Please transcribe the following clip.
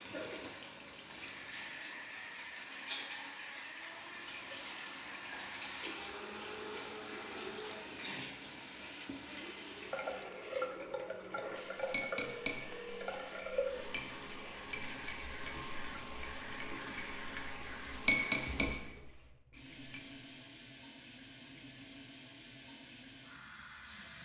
(no speech)